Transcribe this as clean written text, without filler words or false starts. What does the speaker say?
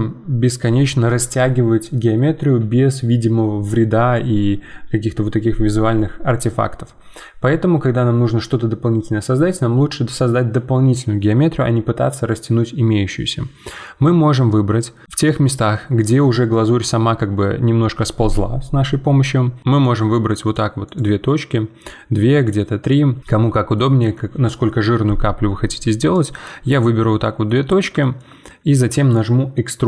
бесконечно растягивать геометрию без видимого вреда и каких-то вот таких визуальных артефактов. Поэтому, когда нам нужно что-то дополнительно создать, нам лучше создать дополнительную геометрию, а не пытаться растянуть имеющуюся. Мы можем выбрать в тех местах, где уже глазурь сама как бы немножко сползла с нашей помощью, мы можем выбрать вот так вот 2 точки, 2, где-то 3, кому как удобнее, насколько жирную каплю вы хотите сделать. Я выберу вот так вот 2 точки и затем нажму Extrude.